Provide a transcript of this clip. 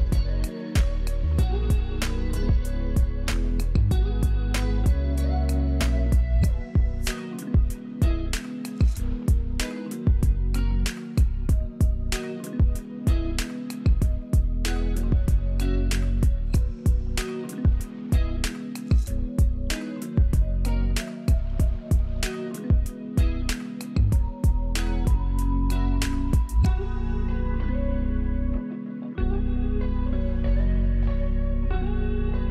(no speech)